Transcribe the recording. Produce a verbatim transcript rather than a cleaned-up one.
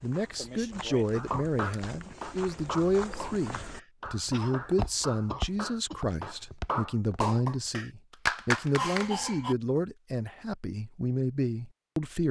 The next good joy that Mary had, it was the joy of three, to see her good Son, Jesus Christ, making the blind to see. Making the blind to see, good Lord, and happy we may be. Fear